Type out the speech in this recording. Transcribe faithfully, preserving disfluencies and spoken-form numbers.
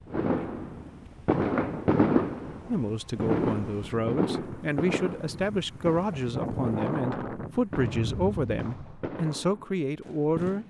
animals to go upon those roads, and we should establish garages upon them and footbridges over them, and so create order